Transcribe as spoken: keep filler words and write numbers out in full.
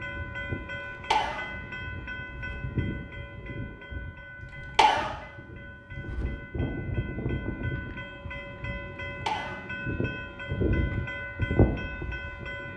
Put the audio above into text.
(no speech)